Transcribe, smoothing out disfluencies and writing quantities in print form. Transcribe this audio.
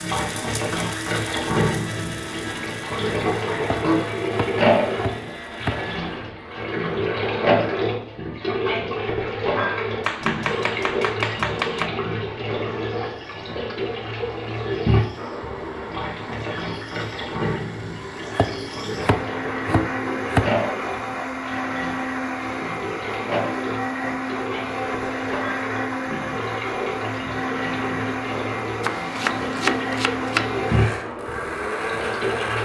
(no speech)